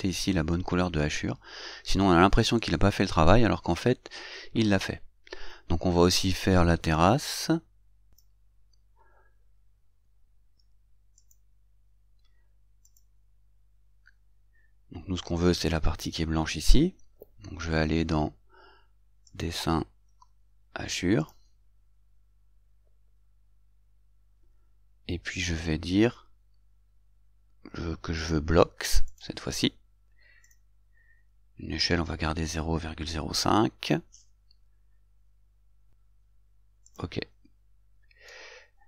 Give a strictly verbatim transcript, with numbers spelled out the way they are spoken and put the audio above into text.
sélecté ici la bonne couleur de hachure. Sinon on a l'impression qu'il n'a pas fait le travail alors qu'en fait il l'a fait. Donc on va aussi faire la terrasse. Donc nous ce qu'on veut c'est la partie qui est blanche ici. Donc je vais aller dans dessin hachure. Et puis je vais dire que je veux blocks cette fois-ci. Une échelle on va garder zéro virgule zéro cinq. Ok.